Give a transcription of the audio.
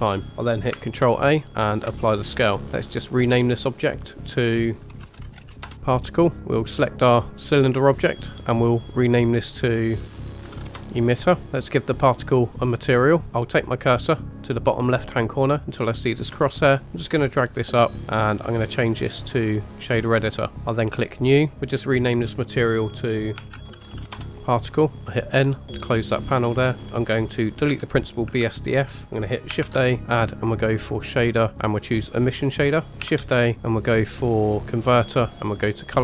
Fine. I'll then hit Control A and apply the scale. Let's just rename this object to particle. We'll select our cylinder object and we'll rename this to emitter. Let's give the particle a material. I'll take my cursor to the bottom left hand corner until I see this crosshair. I'm just going to drag this up and I'm going to change this to shader editor. I'll then click new. We'll just rename this material to particle. I hit N to close that panel there. I'm going to delete the principal BSDF. I'm going to hit Shift A, add, and we'll go for shader, and we'll choose emission shader. Shift A, and we'll go for converter, and we'll go to color